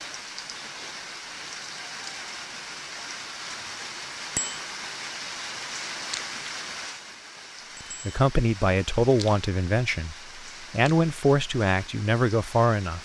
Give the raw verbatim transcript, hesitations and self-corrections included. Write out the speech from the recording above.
accompanied by a total want of invention. And when forced to act, you never go far enough.